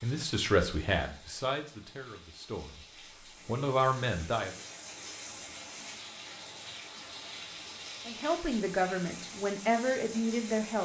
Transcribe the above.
In this distress we had, besides the terror of the storm, one of our men died. By helping the government whenever it needed their help,